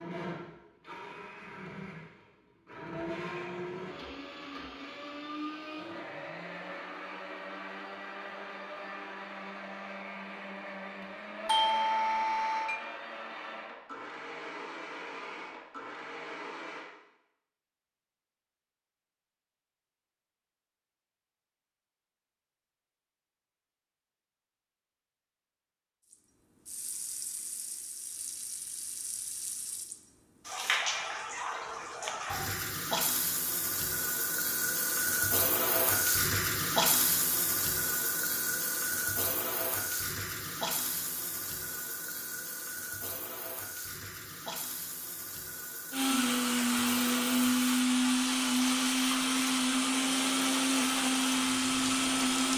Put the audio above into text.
(no speech)